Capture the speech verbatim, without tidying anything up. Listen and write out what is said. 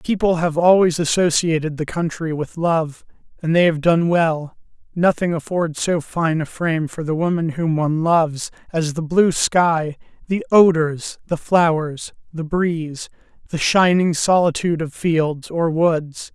People have always associated the country with love, and they have done well. Nothing affords so fine a frame for the woman whom one loves as the blue sky, the odors, the flowers, the breeze, the shining solitude of fields or woods.